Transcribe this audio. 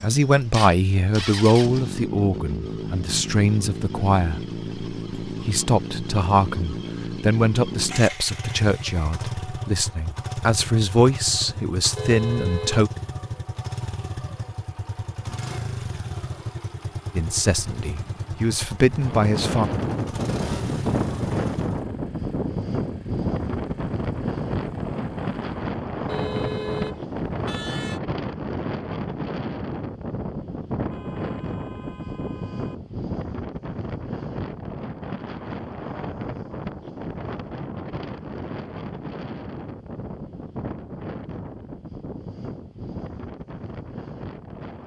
As he went by, he heard the roll of the organ and the strains of the choir. He stopped to hearken, then went up the steps of the churchyard, listening. As for his voice, it was thin and taught incessantly. He was forbidden by his father.